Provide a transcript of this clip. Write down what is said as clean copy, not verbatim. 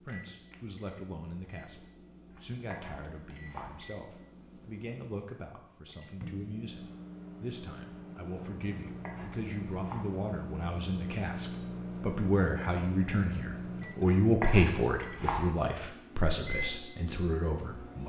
Prince, who was left alone in the castle, soon got tired of being by himself, and began to look about for something to amuse him. 'This time I will forgive you, because you brought me the water when I was in the cask, but beware how you return here, or you will pay for it with your life. Precipice, and threw it over